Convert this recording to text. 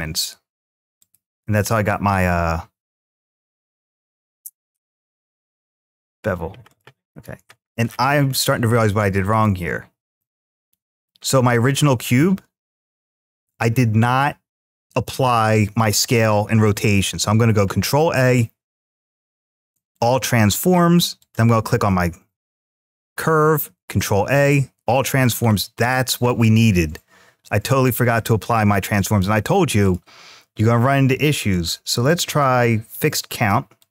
And that's how I got my bevel. Okay. And I'm starting to realize what I did wrong here. So my original cube, I did not apply my scale and rotation. So I'm going to go Control A, all transforms. Then I'm going to click on my curve, Control A, all transforms. That's what we needed. I totally forgot to apply my transforms. And I told you, you're going to run into issues. So let's try fixed count.